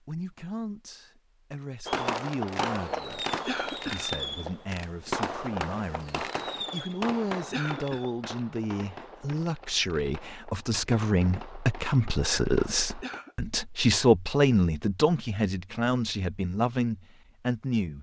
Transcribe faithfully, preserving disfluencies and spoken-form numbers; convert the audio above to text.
When you can't arrest a real murderer, he said with an air of supreme irony, you can always indulge in the luxury of discovering accomplices. And she saw plainly the donkey-headed clown she had been loving and knew